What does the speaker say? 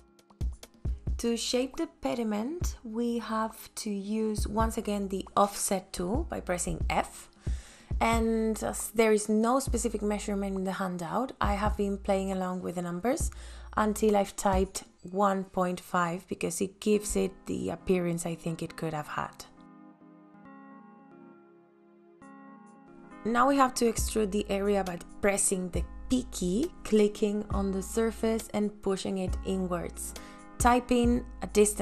To shape the pediment, we have to use once again the offset tool by pressing F. And as there is no specific measurement in the handout, I have been playing along with the numbers until I've typed 1.5 because it gives it the appearance I think it could have had. Now we have to extrude the area by pressing the P key, clicking on the surface and pushing it inwards. Type in a distance